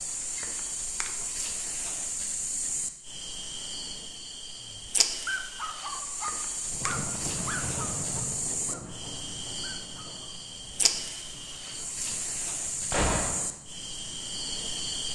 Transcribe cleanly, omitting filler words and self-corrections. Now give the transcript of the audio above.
(no speech)